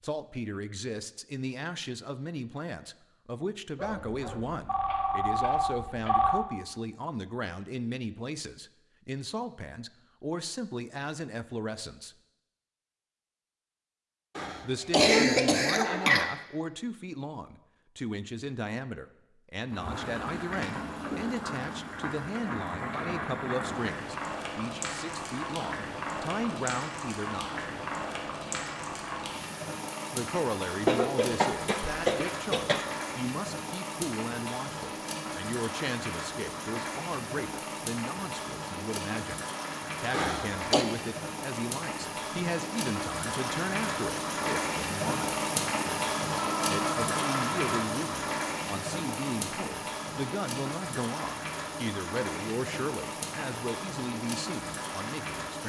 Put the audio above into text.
Saltpeter exists in the ashes of many plants, of which tobacco is one. It is also found copiously on the ground in many places, in salt pans, or simply as an efflorescence. The stick is 1.5 or 2 feet long, 2 inches in diameter, and notched at either end and attached to the hand line by a couple of strings, each 6 feet long, tied round either knot. The corollary to all this is that, if charged, you must keep cool and watchful, and your chance of escape is far greater than non-sportsmen would imagine. Catcher can play with it as he likes. He has even time to turn after it if he wants. It's a very yielding root. On sea being cold, the gun will not go off, either readily or surely, as will easily be seen on making